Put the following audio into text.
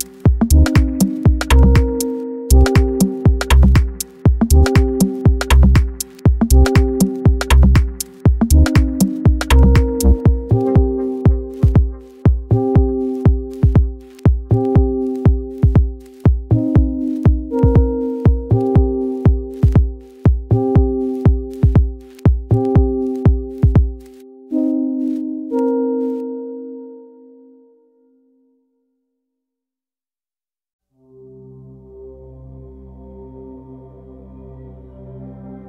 (no speech)